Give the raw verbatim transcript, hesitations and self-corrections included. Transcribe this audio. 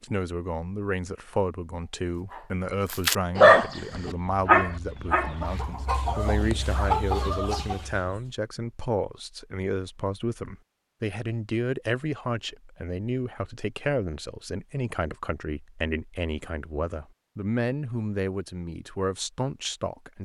snows were gone, the rains that followed were gone too, and the earth was drying rapidly under the mild winds that blew from the mountains. When they reached a high hill overlooking the town, Jackson paused, and the others paused with him. They had endured every hardship, and they knew how to take care of themselves in any kind of country and in any kind of weather. The men whom they were to meet were of staunch stock and